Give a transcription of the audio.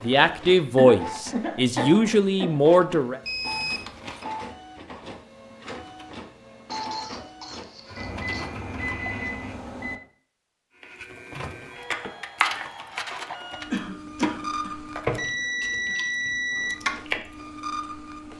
The active voice is usually more direct.